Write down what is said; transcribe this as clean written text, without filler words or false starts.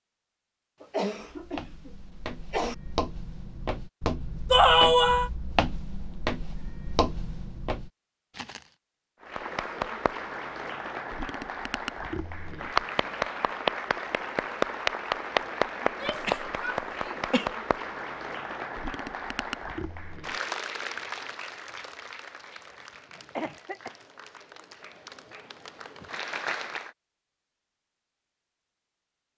(no speech)